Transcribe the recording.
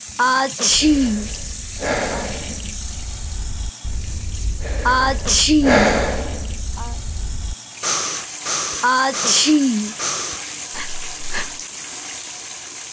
(no speech)